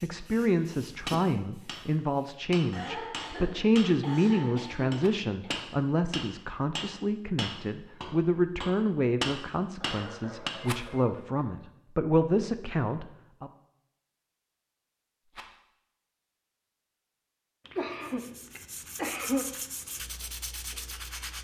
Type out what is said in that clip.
Experience as trying involves change, but change is meaningless transition unless it is consciously connected with the return wave of consequences which flow from it. But will this account